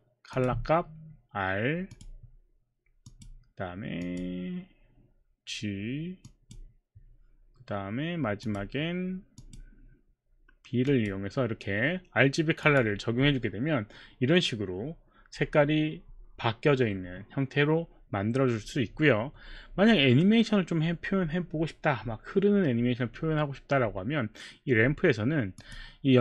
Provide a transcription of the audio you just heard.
칼라값 R 그 다음에 G 그 다음에 마지막엔 B를 이용해서 이렇게 RGB 컬러를 적용해 주게 되면 이런 식으로 색깔이 바뀌어져 있는 형태로 만들어 줄 수 있고요. 만약 애니메이션을 좀 표현해 보고 싶다, 막 흐르는 애니메이션을 표현하고 싶다라고 하면 이 램프에서는 이